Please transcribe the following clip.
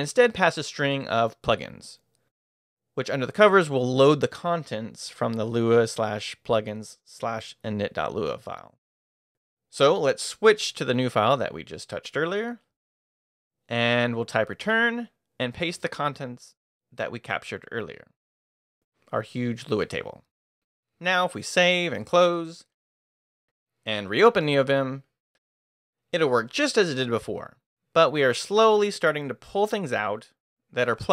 Instead, pass a string of plugins, which under the covers will load the contents from the lua/plugins/init.lua file. So let's switch to the new file that we just touched earlier, and we'll type return and paste the contents that we captured earlier, our huge Lua table. Now, if we save and close and reopen NeoVim, it'll work just as it did before, but we are slowly starting to pull things out that are